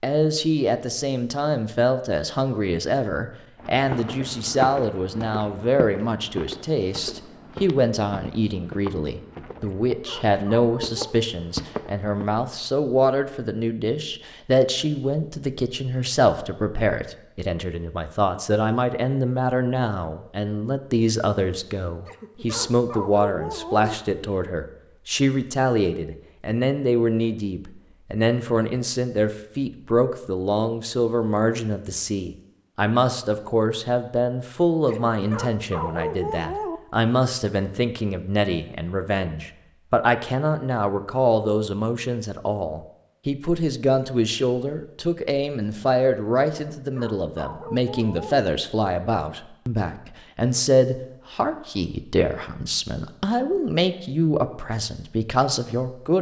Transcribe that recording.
as he at the same time felt as hungry as ever, and the juicy salad was now very much to his taste, he went on eating greedily. The witch had no suspicions, and her mouth so watered for the new dish that she went to the kitchen herself to prepare it. It entered into my thoughts that I might end the matter now, and let these others go. He smote the water and splashed it toward her. She retaliated, and then they were knee-deep, and then for an instant their feet broke the long silver margin of the sea. I must, of course, have been full of my intention when I did that. I must have been thinking of Nettie and revenge, but I cannot now recall those emotions at all. He put his gun to his shoulder, took aim, and fired right into the middle of them, making the feathers fly about, back, and said, "Hark ye, dear huntsman, I will make you a present because of your good